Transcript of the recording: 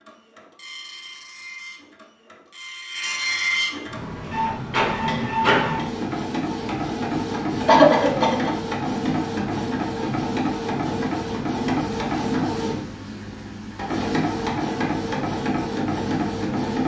(no speech)